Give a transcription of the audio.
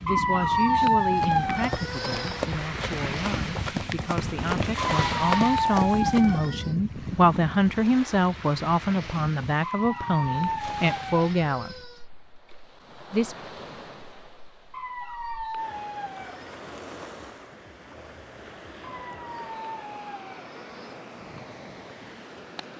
This was usually impracticable in actual life because the object was almost always in motion, while the hunter himself was often upon the back of a pony at full gallop. This